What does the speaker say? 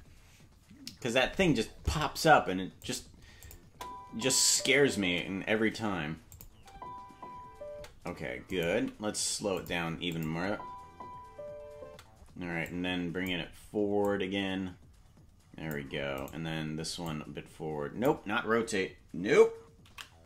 Because that thing just pops up and it just scares me every time. Okay, good. Let's slow it down even more. Alright, and then bringing it forward again. There we go. And then this one a bit forward. Nope, not rotate. Nope.